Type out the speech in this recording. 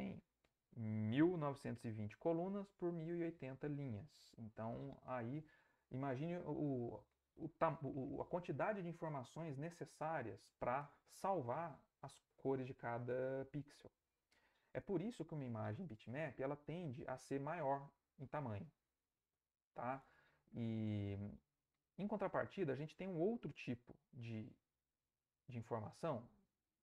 tem 1.920 colunas por 1.080 linhas. Então, aí, imagine a quantidade de informações necessárias para salvar as cores de cada pixel. É por isso que uma imagem bitmap ela tende a ser maior em tamanho. Tá? E, em contrapartida, a gente tem um outro tipo de informação